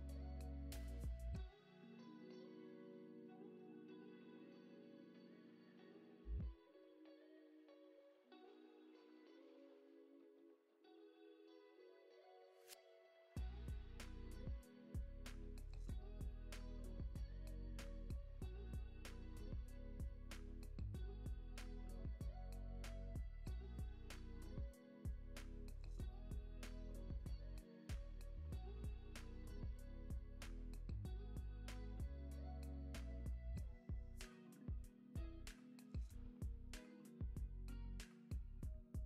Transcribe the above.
(no speech)